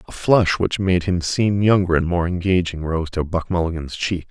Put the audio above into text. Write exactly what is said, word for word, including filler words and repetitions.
A flush which made him seem younger and more engaging rose to Buck Mulligan's cheek.